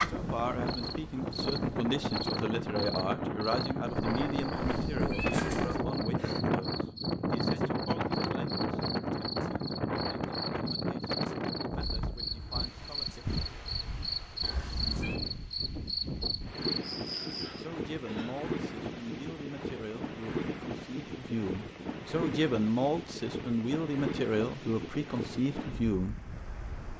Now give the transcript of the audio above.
So far, I have been speaking of certain conditions of the literary art arising out of the medium and materials upon which it works, the essential qualities of language, its components, ornamental and ornamentation, matters which define scholar's difficulty. So Gibbon molded his unwieldy material to a preconceived view. So Gibbon molds his unwieldy material to a preconceived view.